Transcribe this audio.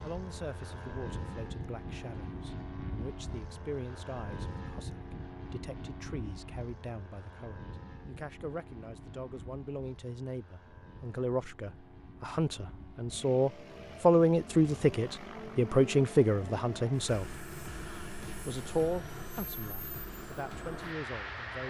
Along the surface of the water floated black shadows, in which the experienced eyes of the Cossack detected trees carried down by the current. Lukashka recognized the dog as one belonging to his neighbor, Uncle Eroshka, a hunter, and saw, following it through the thicket, the approaching figure of the hunter himself. It was a tall, handsome lad, about 20 years old and very